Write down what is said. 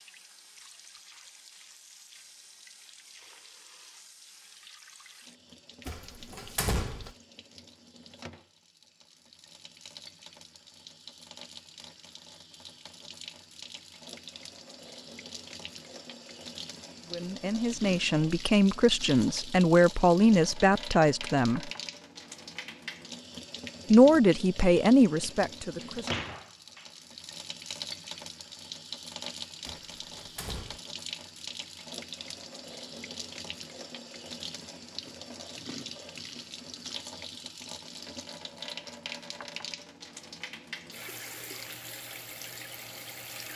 And his nation became Christians, and where Paulinus baptized them. Nor did he pay any respect to the Christians.